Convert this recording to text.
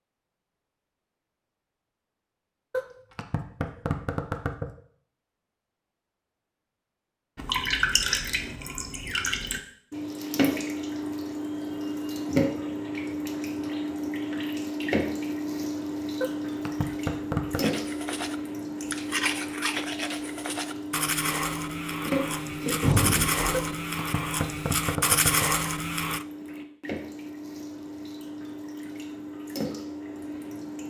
(no speech)